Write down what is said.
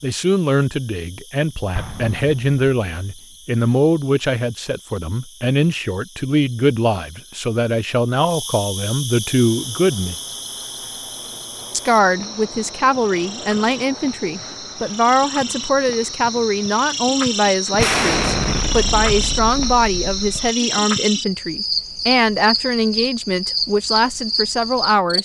They soon learned to dig and plant and hedge in their land in the mode which I had set for them, and in short, to lead good lives, so that I shall now call them the 2 good men. Guard with his cavalry and light infantry, but Varro had supported his cavalry not only by his light troops, but by a strong body of his heavy armed infantry, and after an engagement which lasted for several hours,